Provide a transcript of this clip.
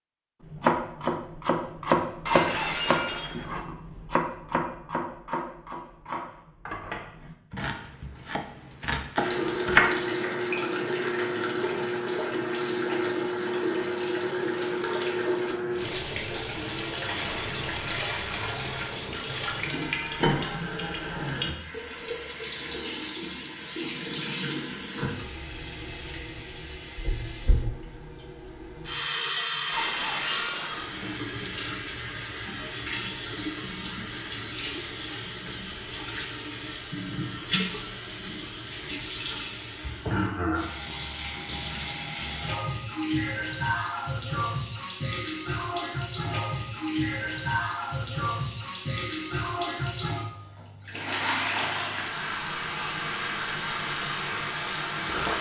(no speech)